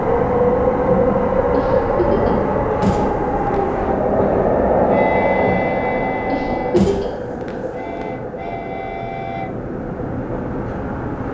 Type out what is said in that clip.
(no speech)